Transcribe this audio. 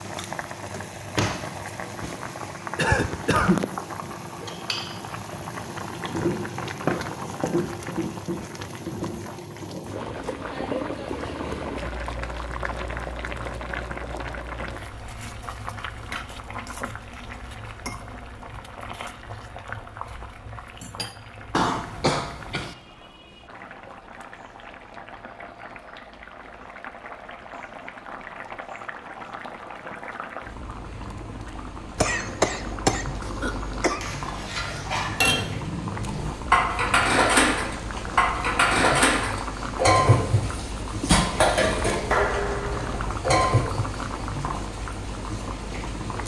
(no speech)